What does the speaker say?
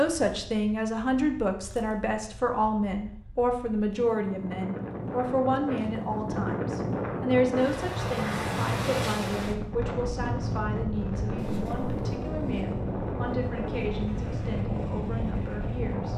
No such thing as 100 books that are best for all men, or for the majority of men, or for one man at all times. And there is no such thing as a 5-foot library which will satisfy the needs of even one particular man on different occasions extending over a number of years.